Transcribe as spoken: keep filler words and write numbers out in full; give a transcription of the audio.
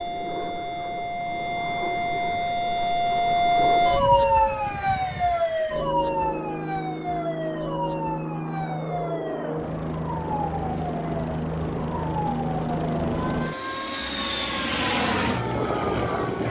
(no speech)